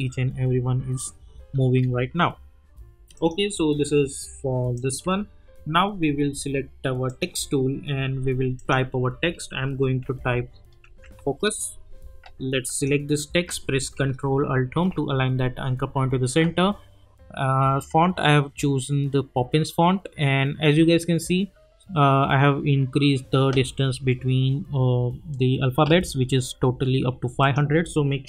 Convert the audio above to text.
each and everyone is moving right now. Okay, so this is for this one. Now we will select our text tool and we will type our text. I'm going to type focus. Let's select this text, press Ctrl Alt Home to align that anchor point to the center. Font, I have chosen the Poppins font, and as you guys can see, I have increased the distance between the alphabets, which is totally up to 500. So make